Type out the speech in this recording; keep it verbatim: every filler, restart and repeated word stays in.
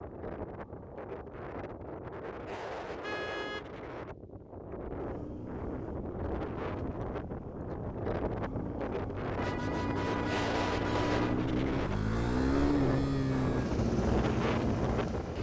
(no speech)